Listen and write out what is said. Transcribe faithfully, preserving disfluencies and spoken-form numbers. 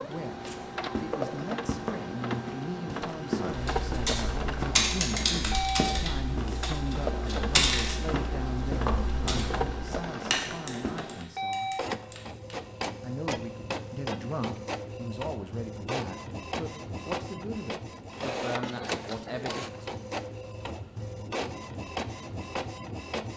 Well, it was the next spring with me and Tom Sawyer sat in a hot tub again too, the time he was trained up to run their sled down there in a town called Silas's Farm in Arkansas. I knowed we could get him drunk, he was always ready for that, but what's the good of it? The fun was evident.